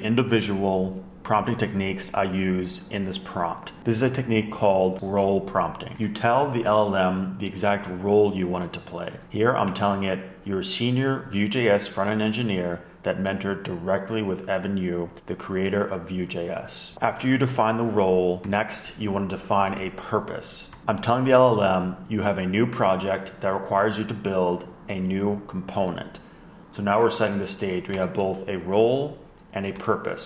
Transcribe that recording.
individual prompting techniques I use in this prompt. This is a technique called role prompting. You tell the LLM the exact role you want it to play. Here I'm telling it, you're a senior Vue.js front-end engineer that mentored directly with Evan You, the creator of Vue.js. After you define the role, next you want to define a purpose. I'm telling the LLM you have a new project that requires you to build a new component. So now we're setting the stage. We have both a role and a purpose.